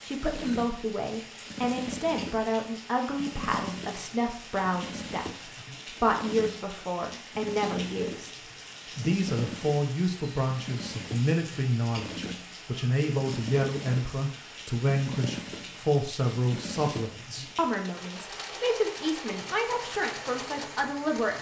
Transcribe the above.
She put them both away, and instead brought out an ugly pattern of snuff brown stuff, bought years before and never used. These are the 4 useful branches of military knowledge which enabled the Yellow Emperor to vanquish for several sovereigns. Calmer moments, Mrs. Eastman might have shirked from such a deliberate